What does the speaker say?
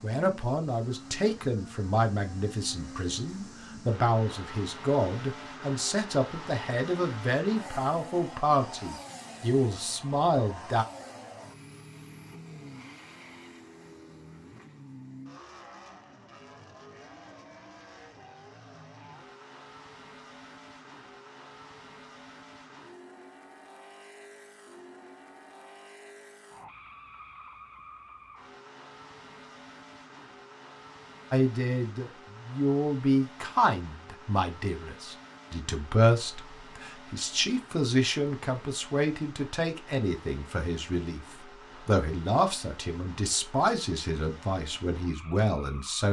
Whereupon I was taken from my magnificent prison, the bowels of his god, and set up at the head of a very powerful party. You'll smile, I did. You'll be kind, my dearest. To burst. His chief physician can persuade him to take anything for his relief, though he laughs at him and despises his advice when he's well and so